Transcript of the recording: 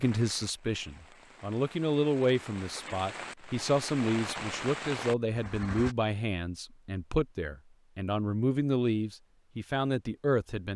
his suspicion. On looking a little way from this spot, he saw some leaves which looked as though they had been moved by hands and put there, and on removing the leaves, he found that the earth had been